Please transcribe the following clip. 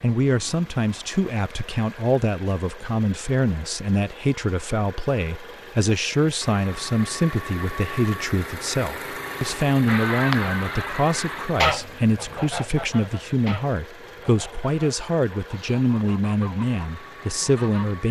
And we are sometimes too apt to count all that love of common fairness and that hatred of foul play as a sure sign of some sympathy with the hated truth itself. It is found in the long run that the cross of Christ and its crucifixion of the human heart goes quite as hard with the genuinely mannered man, the civil and urbane